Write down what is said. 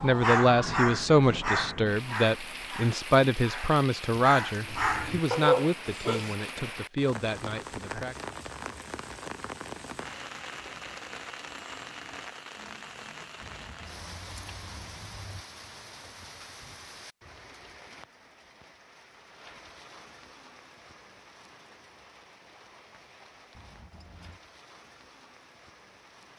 Nevertheless, he was so much disturbed that, in spite of his promise to Roger, he was not with the team when it took the field that night for the practice.